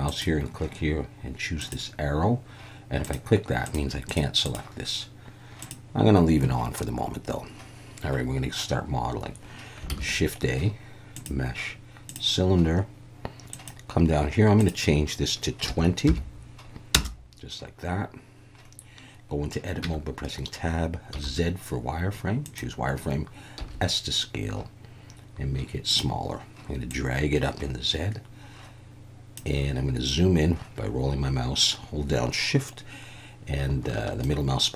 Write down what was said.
mouse here and click here and choose this arrow, and if I click that, it means I can't select this. I'm going to leave it on for the moment though. Alright, we're going to start modeling. Shift A, mesh, cylinder, come down here. I'm going to change this to 20, just like that. Go into edit mode by pressing tab, Z for wireframe, choose wireframe, S to scale, and make it smaller. I'm going to drag it up in the Z, and I'm going to zoom in by rolling my mouse, hold down Shift and the middle mouse